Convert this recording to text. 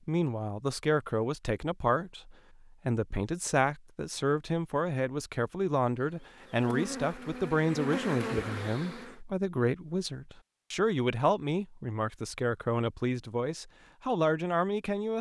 Meanwhile, the Scarecrow was taken apart, and the painted sack that served him for a head was carefully laundered and restuffed with the brains originally given him by the great wizard. "Sure you would help me," remarked the Scarecrow in a pleased voice. "How large an army can you